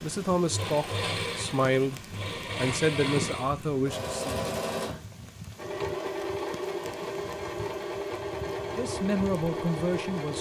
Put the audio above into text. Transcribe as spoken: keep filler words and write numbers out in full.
Mister Thomas talked, smiled, and said that Mister Arthur wished to see him. This memorable conversion was